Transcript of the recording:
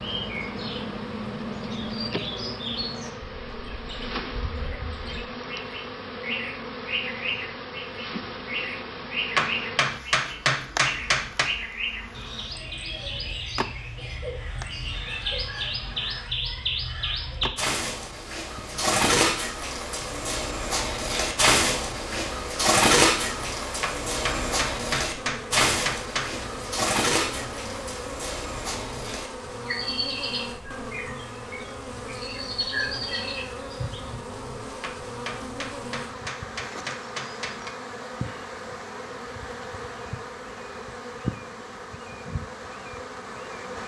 (no speech)